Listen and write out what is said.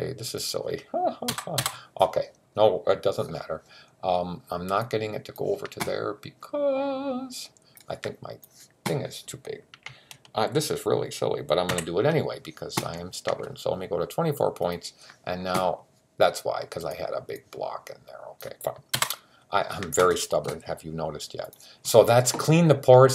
this is silly. Okay, no, it doesn't matter. I'm not getting it to go over to there because I think my thing is too big. This is really silly, but I'm going to do it anyway because I am stubborn. So let me go to 24 points, and now that's why, because I had a big block in there. Okay, fine. I'm very stubborn, have you noticed yet? So that's clean the pores.